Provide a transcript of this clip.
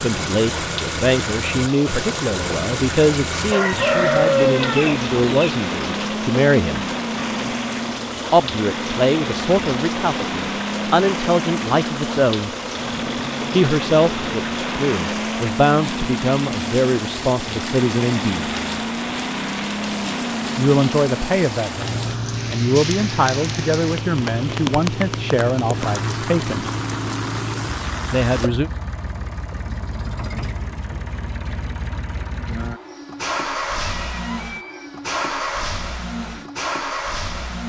Blake, the banker she knew particularly well because it seemed she had been engaged, or was engaged, to marry him. Obdurate clay with a sort of recalcitrant, unintelligent life of its own. He herself, it was clear, was bound to become a very responsible citizen indeed. You will enjoy the pay of that bank, and you will be entitled, together with your men, to 1/10 share in all prizes taken. They had resumed.